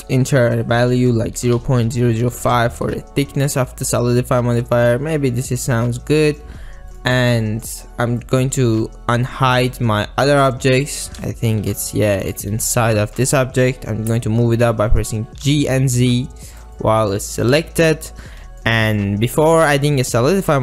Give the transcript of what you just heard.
enter a value like 0.005 for the thickness of the solidify modifier. Maybe this sounds good. And I'm going to unhide my other objects. I think it's inside of this object. I'm going to move it up by pressing G and Z while it's selected. And before adding a solidify